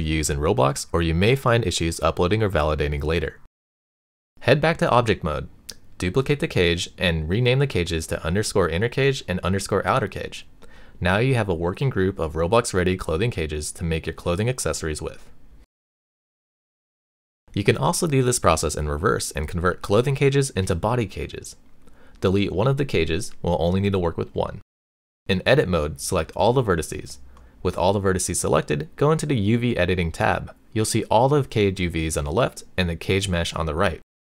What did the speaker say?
you use in Roblox, or you may find issues uploading or validating later. Head back to object mode, duplicate the cage, and rename the cages to _inner_cage and _outer cage. Now you have a working group of Roblox-ready clothing cages to make your clothing accessories with. You can also do this process in reverse and convert clothing cages into body cages. Delete one of the cages, we'll only need to work with one. In edit mode, select all the vertices. With all the vertices selected, go into the UV editing tab. You'll see all the cage UVs on the left and the cage mesh on the right.